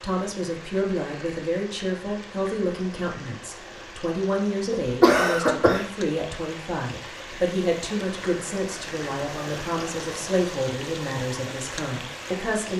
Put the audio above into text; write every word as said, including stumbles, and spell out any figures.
Thomas was of pure blood, with a very cheerful, healthy-looking countenance, twenty-one years of age, and was to turn free at twenty-five, but he had too much good sense to rely upon the promises of slaveholders in matters of this kind. The custom